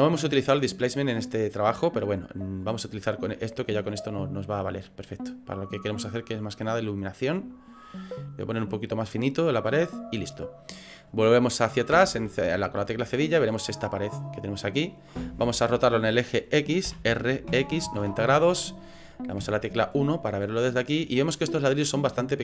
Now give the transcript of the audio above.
No hemos utilizado el displacement en este trabajo, pero bueno, vamos a utilizar con esto, que ya con esto nos va a valer. Perfecto. Para lo que queremos hacer, que es más que nada iluminación. Voy a poner un poquito más finito en la pared y listo. Volvemos hacia atrás con la tecla cedilla, veremos esta pared que tenemos aquí. Vamos a rotarlo en el eje X, RX, 90 grados. Le damos a la tecla 1 para verlo desde aquí. Y vemos que estos ladrillos son bastante pequeños.